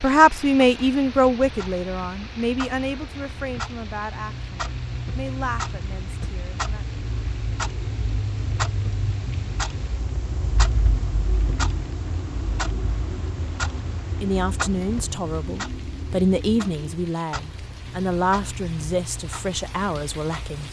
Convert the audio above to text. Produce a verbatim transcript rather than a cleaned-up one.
Perhaps we may even grow wicked later on, may be unable to refrain from a bad action, may laugh at men's tears, and that in the afternoons, tolerable, but in the evenings we lagged, and the laughter and zest of fresher hours were lacking.